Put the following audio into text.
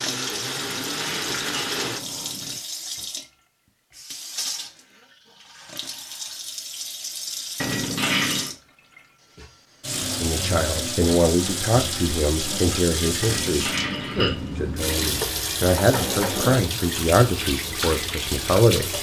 And the child, they wanted to talk to him and hear his history. Sure, said Naomi. And I had to start crying for geography before the Christmas holiday.